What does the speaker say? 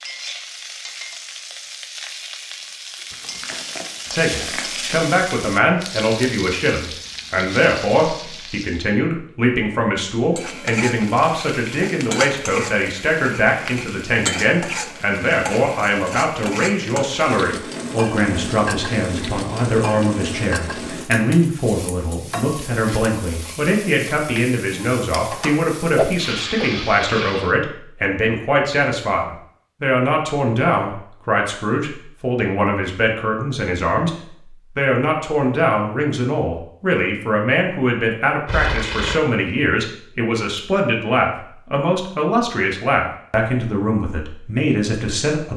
Take it. Come back with the man, and I'll give you a shilling. And therefore, he continued, leaping from his stool, and giving Bob such a dig in the waistcoat that he staggered back into the tent again, and therefore I am about to raise your salary. Old Grannis dropped his hands upon either arm of his chair, and leaning forward a little, looked at her blankly. But if he had cut the end of his nose off, he would have put a piece of sticking plaster over it, and been quite satisfied. They are not torn down, cried Scrooge, folding one of his bed curtains in his arms. They are not torn down, rings and all. Really, for a man who had been out of practice for so many years, it was a splendid laugh, a most illustrious laugh. Back into the room with it, made as if to set